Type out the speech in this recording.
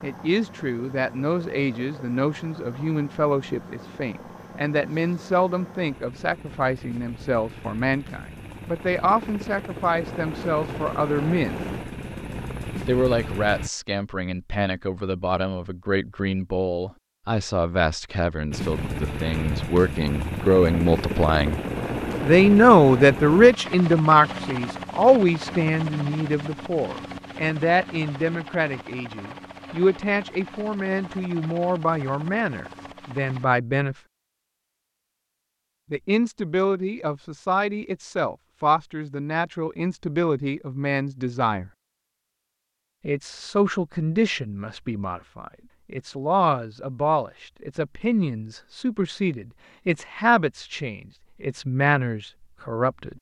It is true that in those ages the notions of human fellowship is faint, and that men seldom think of sacrificing themselves for mankind, but they often sacrifice themselves for other men. They were like rats scampering in panic over the bottom of a great green bowl. I saw vast caverns filled with the things, working, growing, multiplying. They know that the rich in democracies always stand in need of the poor, and that in democratic ages you attach a poor man to you more by your manner than by benefit. The instability of society itself fosters the natural instability of man's desire. Its social condition must be modified, its laws abolished, its opinions superseded, its habits changed, its manners corrupted.